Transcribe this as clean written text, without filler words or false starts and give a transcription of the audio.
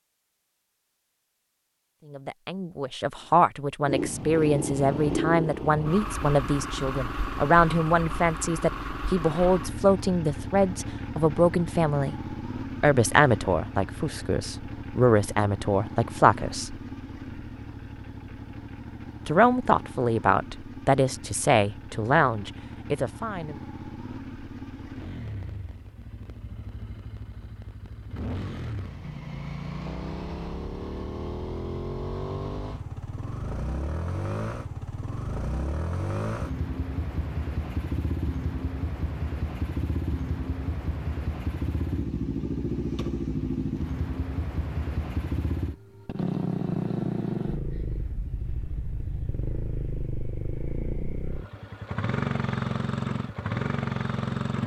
Of the anguish of heart which one experiences every time that one meets one of these children, around whom one fancies that he beholds floating the threads of a broken family. Urbis amator, like Fuscus, ruris amator, like Flaccus. To roam thoughtfully about, that is to say, to lounge, is a fine...